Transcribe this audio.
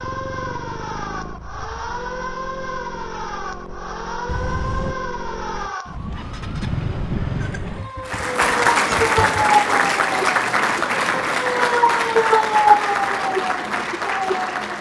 (no speech)